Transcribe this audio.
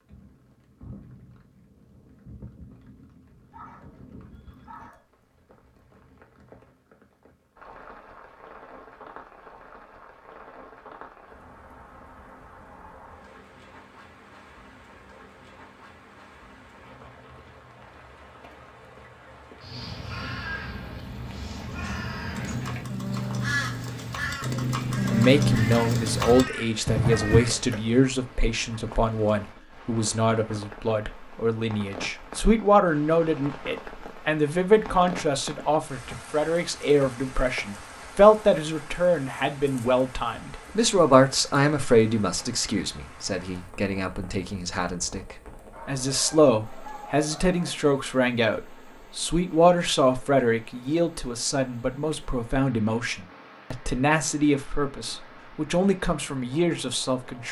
Making known his old age, that he has wasted years of patience upon one who was not of his blood or lineage. Sweetwater noted it, and the vivid contrast it offered to Frederick's air of depression, felt that his return had been well timed. "Miss Robarts, I am afraid you must excuse me," said he, getting up and taking his hat and stick. As the slow, hesitating strokes rang out, Sweetwater saw Frederick yield to a sudden but most profound emotion. A tenacity of purpose, which only comes from years of self-control.